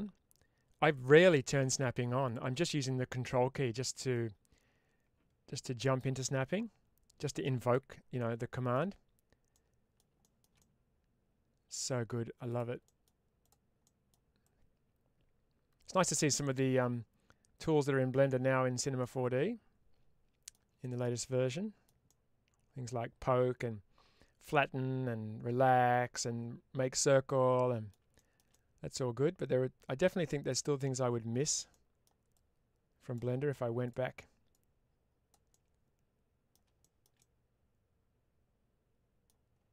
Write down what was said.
I rarely turn snapping on. I'm just using the control key just to jump into snapping, just to invoke, you know, the command. So good, I love it. It's nice to see some of the tools that are in Blender now in Cinema 4D in the latest version. Things like poke and flatten and relax and make circle, and that's all good. But I definitely think there's still things I would miss from Blender if I went back.